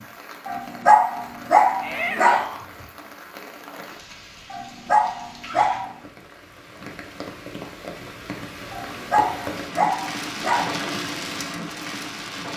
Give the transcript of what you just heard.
(no speech)